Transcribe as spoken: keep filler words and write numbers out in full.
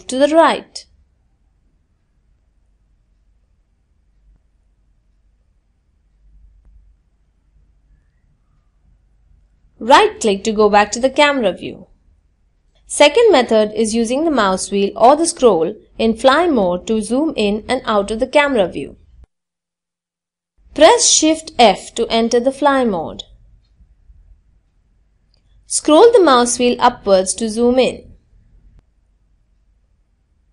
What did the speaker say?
to the right. Right-click to go back to the camera view. Second method is using the mouse wheel or the scroll in fly mode to zoom in and out of the camera view. Press Shift F to enter the fly mode. Scroll the mouse wheel upwards to zoom in.